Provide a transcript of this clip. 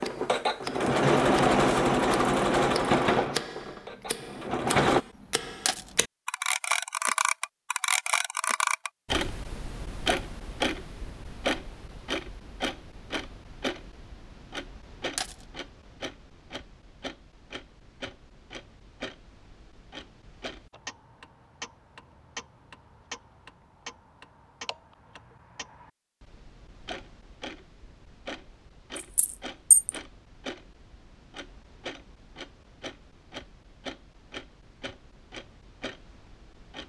(no speech)